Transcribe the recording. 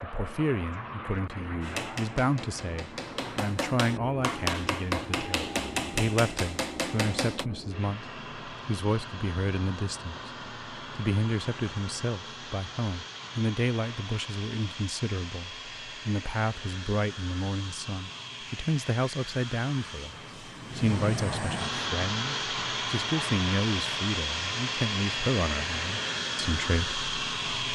A Porphyrian, according to you, is bound to say, I am trying all I can to get into the church. But he left her to intercept Mrs. Munt, whose voice could be heard in the distance, to be intercepted himself by Helen. In the daylight the bushes were inconsiderable, and the path was bright in the morning sun. She turns the house upside down for us. She invites our special friends. She scarcely knows Frida. We can't leave her on our hands. Concentrate.